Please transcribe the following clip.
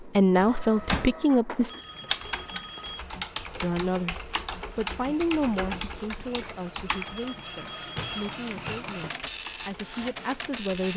and now fell to picking up this another. But finding no more, he came towards us with his wings spread, making a great noise, as if he would ask us whether